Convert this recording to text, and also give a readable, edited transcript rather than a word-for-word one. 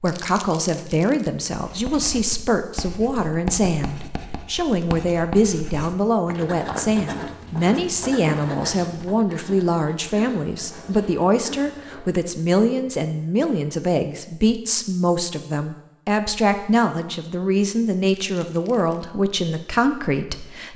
Where cockles have buried themselves, you will see spurts of water and sand, showing where they are busy down below in the wet sand. Many sea animals have wonderfully large families, but the oyster, with its millions and millions of eggs, beats most of them. Abstract knowledge of the reason, the nature of the world, which in the concrete,